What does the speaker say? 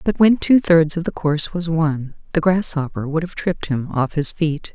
But when 2/3 of the course was won, the grasshopper would have tripped him off his feet.